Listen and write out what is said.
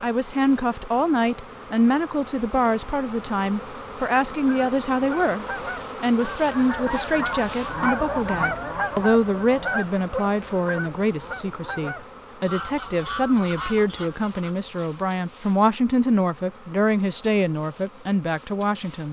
I was handcuffed all night and manacled to the bars part of the time for asking the others how they were, and was threatened with a straitjacket and a buckle gag. Although the writ had been applied for in the greatest secrecy, a detective suddenly appeared to accompany Mr. O'Brien from Washington to Norfolk during his stay in Norfolk and back to Washington.